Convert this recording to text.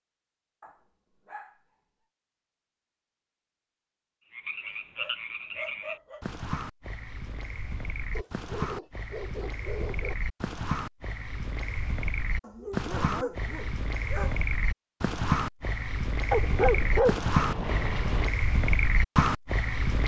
(no speech)